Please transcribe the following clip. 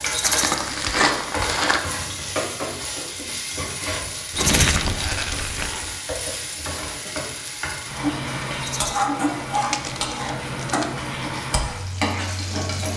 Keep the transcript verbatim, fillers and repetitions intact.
(no speech)